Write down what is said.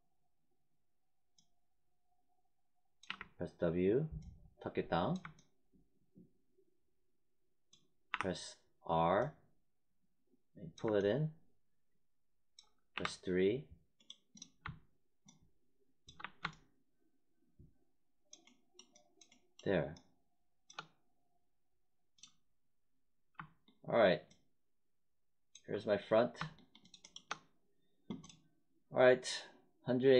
press W, tuck it down, press R, and pull it in, press 3, there. Alright, here's my front. Alright, 180